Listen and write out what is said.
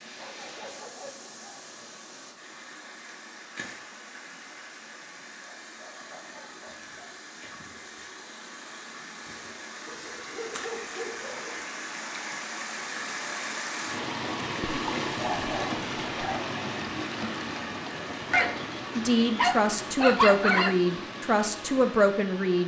Deed trust to a broken reed. Trust to a broken reed.